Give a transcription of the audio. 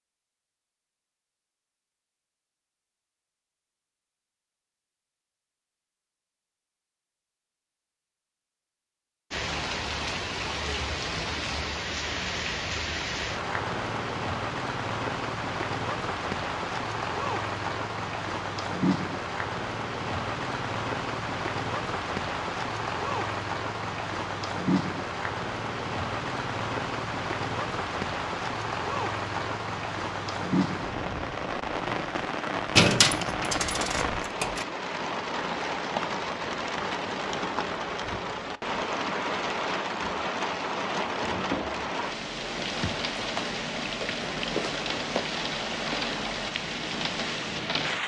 (no speech)